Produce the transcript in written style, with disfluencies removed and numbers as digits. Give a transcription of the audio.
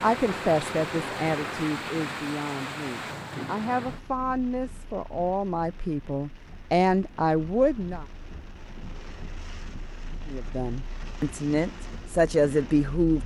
I confess that this attitude is beyond me. I have a fondness for all my people, and I would not give them continent, such as it behooved